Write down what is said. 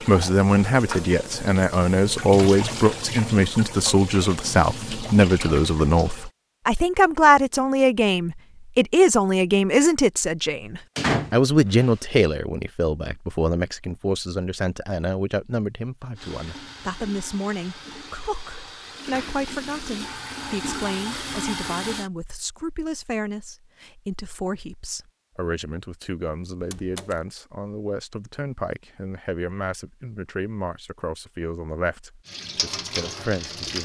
Most of them were inhabited yet, and their owners always brought information to the soldiers of the South, never to those of the North. "I think I'm glad it's only a game. It is only a game, isn't it?" said Jane. "I was with General Taylor when he fell back before the Mexican forces under Santa Anna, which outnumbered him 5-1. "Got them this morning. Cook, and I'd quite forgotten," he explained as he divided them with scrupulous fairness into 4 heaps. A regiment with 2 guns led the advance on the west of the turnpike, and heavier massive infantry marched across the fields on the left. Just get a friend to see